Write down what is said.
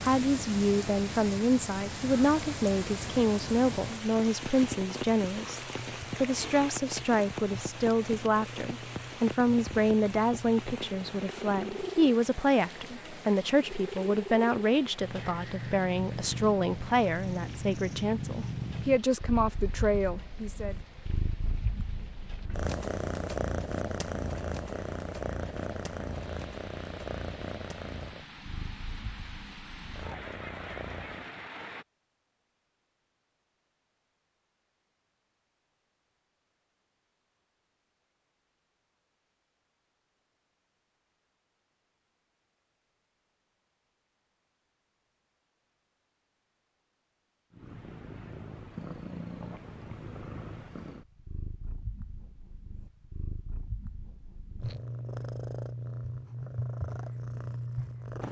Had his view been from the inside, he would not have made his kings noble nor his princes generals; for the stress of strife would have stilled his laughter, and from his brain the dazzling pictures would have fled. He was a play actor, and the church people would have been outraged at the thought of burying a strolling player in that sacred chancel. He had just come off the trail, he said.